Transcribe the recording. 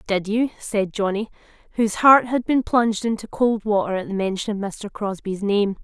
"Did you?" said Johnny, whose heart had been plunged into cold water at the mention of Mr. Crosby's name.